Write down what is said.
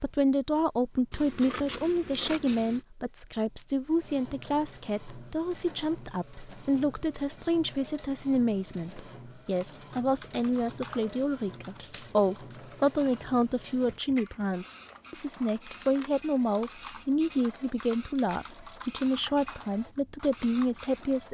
But when the door opened to admit not only the shaggy man, but Scraps the Woozy and the glass cat, Dorothy jumped up and looked at her strange visitors in amazement. Yes, I was envious of Lady Ulrika. Oh, not on account of you or Jimmy Brance. With his neck, where he had no mouth, immediately began to laugh, which in a short time led to their being as happy as